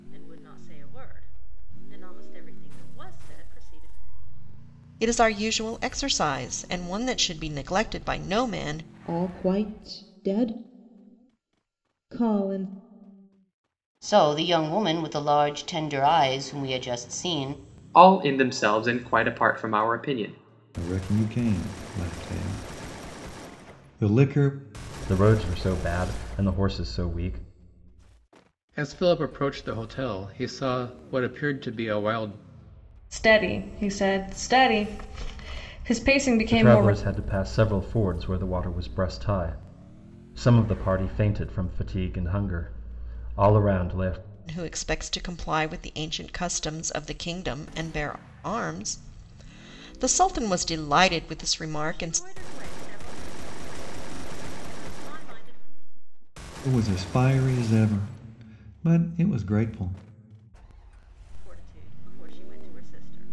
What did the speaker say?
and would not say a word, and almost everything that was said proceeded. It is our usual exercise, and one that should be neglected by no man. All quite dead? Colin. So the young woman with the large, tender eyes whom we had just seen. All in themselves and quite apart from our opinion. I reckon you can, laughed Hale. The liquor. The roads were so bad, and the horses so weak. As Philip approached the hotel, he saw what appeared to be a wild... Steady, he said, steady. His pacing became more... The travelers had to pass several fords where the water was breast high. Some of the party fainted from fatigue and hunger. All around lay who expects to comply with the ancient customs of the kingdom and bear arms. The Sultan was delighted with this remark and... It was as fiery as ever, but it was grateful.